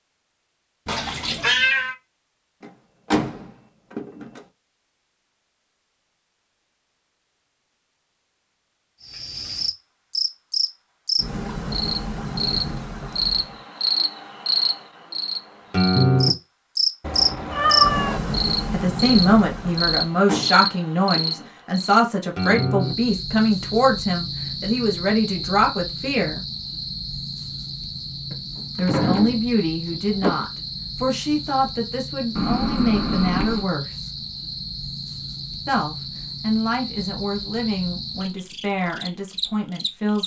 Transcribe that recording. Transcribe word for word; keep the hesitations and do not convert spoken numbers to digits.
At the same moment he heard a most shocking noise, and saw such a frightful beast coming towards him that he was ready to drop with fear. There was only Beauty who did not, for she thought that this would only make the matter worse. Self, and life isn't worth living when despair and disappointment fills